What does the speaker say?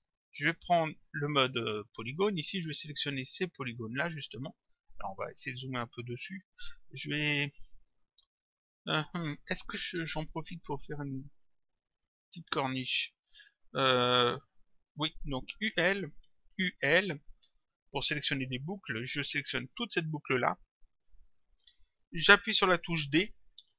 Je vais prendre le mode polygone. Ici, je vais sélectionner ces polygones-là, justement. Alors, on va essayer de zoomer un peu dessus. Je vais... Est-ce que j'en profite pour faire une petite corniche? Oui, donc UL, pour sélectionner des boucles, je sélectionne toute cette boucle-là. J'appuie sur la touche D